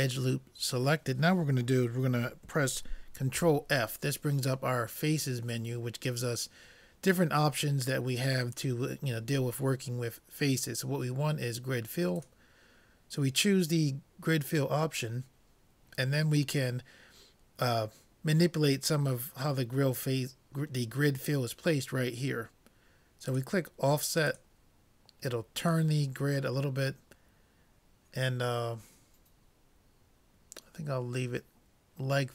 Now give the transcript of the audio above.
edge loop selected. Now what we're going to do is we're going to press Control F. This brings up our faces menu, which gives us different options that we have to deal with working with faces. So what we want is grid fill. So we choose the grid fill option, and then we can manipulate some of how the grid fill is placed right here. So we click offset. It'll turn the grid a little bit, and I think I'll leave it like